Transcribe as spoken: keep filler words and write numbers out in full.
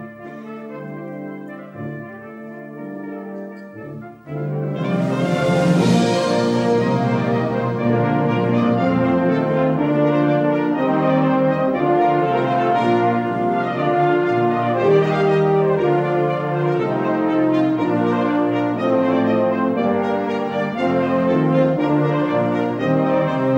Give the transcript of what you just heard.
(no speech)